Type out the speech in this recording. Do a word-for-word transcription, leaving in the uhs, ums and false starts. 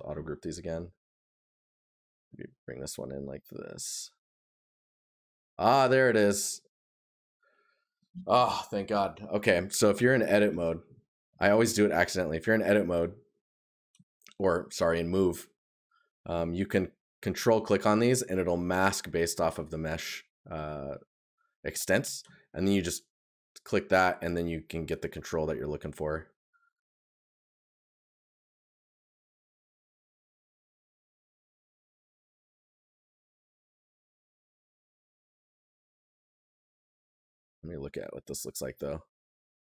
auto group these again. Maybe bring this one in like this. Ah, there it is. Oh, thank God. Okay, so if you're in edit mode, I always do it accidentally. If you're in edit mode, or sorry, in move, um, you can control click on these and it'll mask based off of the mesh uh, extents. And then you just click that and then you can get the control that you're looking for. Let me look at what this looks like though.